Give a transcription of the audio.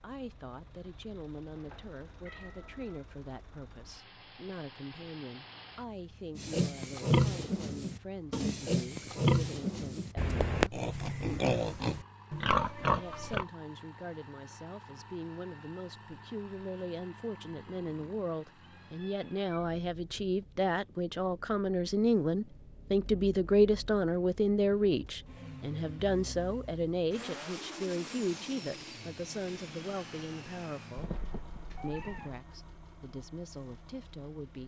I thought that a gentleman on the turf would have a trainer for that purpose, not a companion. I think you are a little hard upon your friends, Mr. Duke, with an intense epithet. I have sometimes regarded myself as being one of the most peculiarly unfortunate men in the world, and yet now I have achieved that which all commoners in England think to be the greatest honour within their reach, and have done so at an age at which very few achieve it but the sons of the wealthy and the powerful. Mabel Grex, the dismissal of Tifto would be